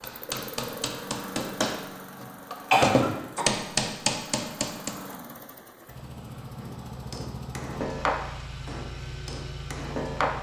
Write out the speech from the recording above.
(no speech)